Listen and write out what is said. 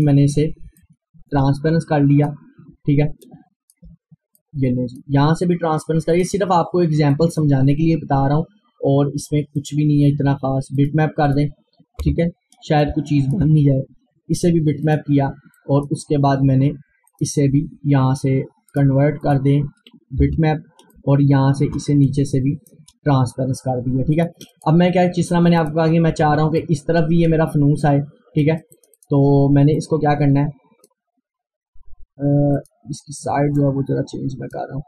मैंने इसे ट्रांसपेरेंस कर लिया, ठीक है। ये यहाँ से भी ट्रांसपेरेंस करिए, सिर्फ आपको एग्जांपल समझाने के लिए बता रहा हूँ और इसमें कुछ भी नहीं है इतना खास। बिटमैप कर दें, ठीक है, शायद कुछ चीज़ बन नहीं जाए। इसे भी बिटमैप किया और उसके बाद मैंने इसे भी यहाँ से कन्वर्ट कर दें बिटमैप और यहाँ से इसे नीचे से भी ट्रांसपेरेंस कर दिया, ठीक है। अब मैं क्या, जिस तरह मैंने आपको कहा कि मैं चाह रहा हूँ कि इस तरफ भी ये मेरा फनूस आए, ठीक है, तो मैंने इसको क्या करना है, इसकी साइड जो है वो जरा चेंज मैं कर रहा हूँ,